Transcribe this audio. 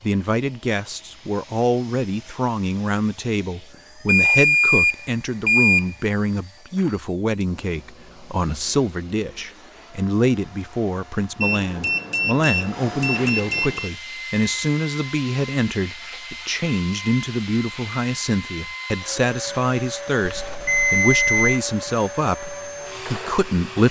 The invited guests were already thronging round the table when the head cook entered the room bearing a beautiful wedding cake on a silver dish and laid it before Prince Milan. Milan opened the window quickly, and as soon as the bee had entered, it changed into the beautiful Hyacinthia. Had satisfied his thirst and wished to raise himself up. He couldn't lift